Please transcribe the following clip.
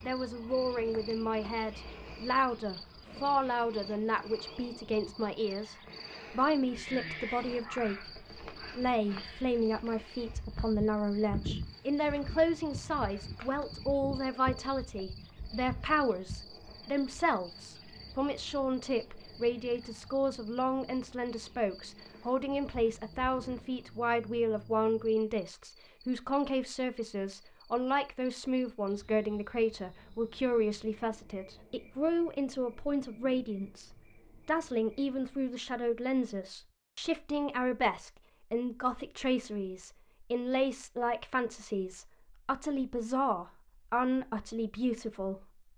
There was a roaring within my head, louder, far louder than that which beat against my ears. By me slipped the body of Drake, lay flaming at my feet upon the narrow ledge. In their enclosing sides dwelt all their vitality, their powers, themselves. From its shorn tip radiated scores of long and slender spokes, holding in place 1,000 feet wide wheel of wound green discs, whose concave surfaces, unlike those smooth ones girding the crater, were curiously faceted. It grew into a point of radiance, dazzling even through the shadowed lenses. Shifting arabesque and Gothic traceries, in lace-like fantasies, utterly bizarre, unutterly beautiful.